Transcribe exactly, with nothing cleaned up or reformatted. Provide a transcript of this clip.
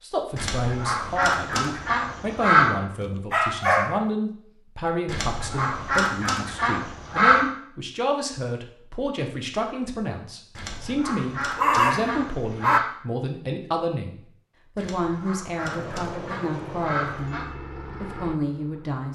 Stopford Square is part of a group made by only one firm of opticians in London, Parry and Cuxton on Regent Street. The name, which Jarvis heard poor Geoffrey struggling to pronounce, seemed to me to resemble Pawnee more than any other name. But one whose heir would probably not quarrel with him, if only he would die